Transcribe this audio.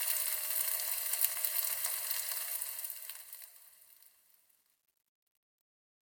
(no speech)